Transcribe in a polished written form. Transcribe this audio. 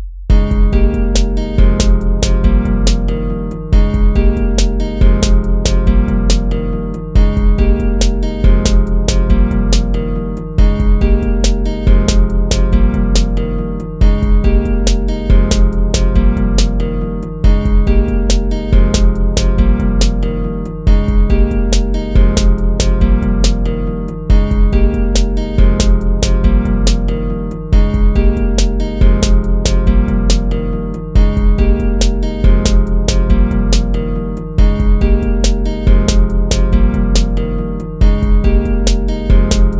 (no speech)